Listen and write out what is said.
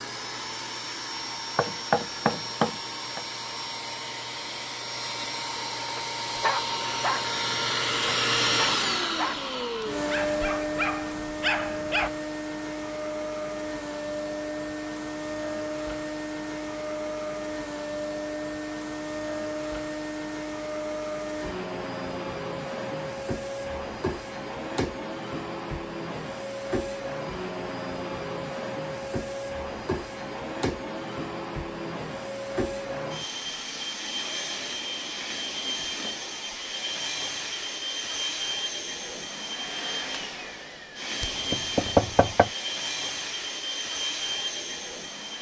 (no speech)